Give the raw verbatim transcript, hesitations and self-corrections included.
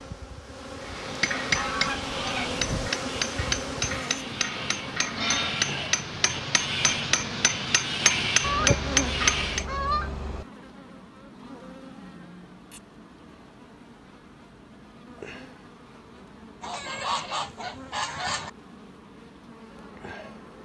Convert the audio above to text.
(no speech)